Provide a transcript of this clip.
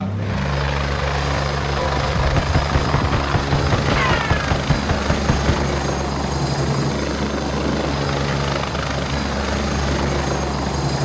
(no speech)